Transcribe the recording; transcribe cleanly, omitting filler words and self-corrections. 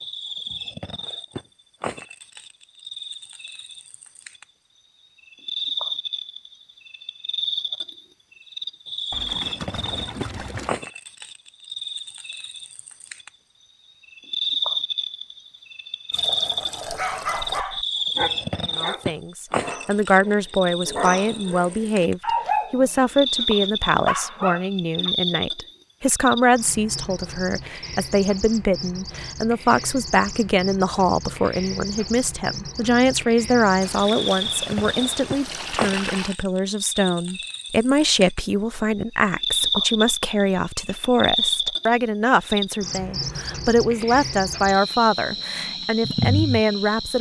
Things, and the gardener's boy was quiet and well-behaved, he was suffered to be in the palace, morning, noon, and night. His comrades seized hold of her as they had been bidden, and the fox was back again in the hall before anyone had missed him. The giants raised their eyes all at once, and were instantly turned into pillars of stone. "In my ship you will find an axe, which you must carry off to the forest." "Ragged enough," answered they, "but it was left us by our father, and if any man wraps it